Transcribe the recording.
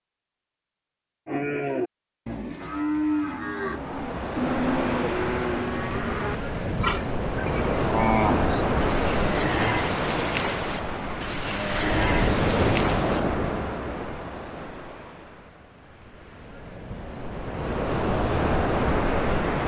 Mm,